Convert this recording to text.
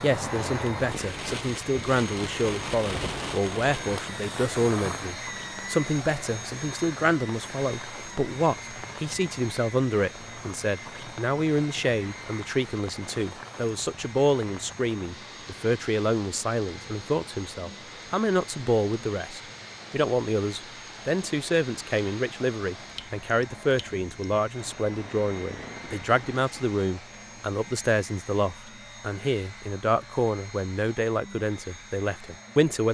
Yes, then something better, something still grander will surely follow, or wherefore should they thus ornament me? Something better, something still grander must follow, but what? He seated himself under it, and said, now we are in the shade, and the tree can listen too. There was such a bawling and screaming, the fir tree alone was silent, and he thought to himself, am I not to bawl with the rest? We don't want the others. Then 2 servants came in rich livery, and carried the fir tree into a large and splendid drawing room. They dragged him out of the room, and up the stairs into the loft, and here, in a dark corner where no daylight could enter, they left him. Winter, when